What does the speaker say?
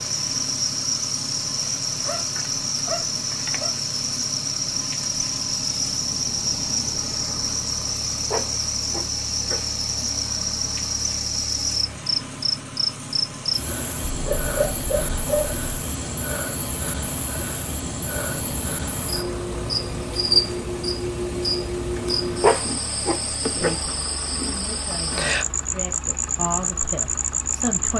All the pith. Some 20